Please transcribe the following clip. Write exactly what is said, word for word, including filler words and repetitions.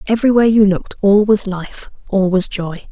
Everywhere you looked, all was life, all was joy.